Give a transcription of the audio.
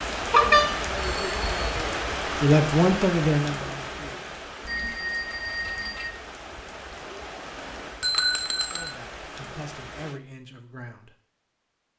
You left 130 there now. Testing every inch of ground.